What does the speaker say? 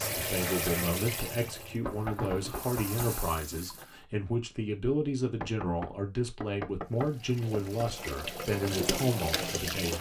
Favorable moment to execute one of those hardy enterprises in which the abilities of the general are displayed with more genuine luster than in the tumult of a day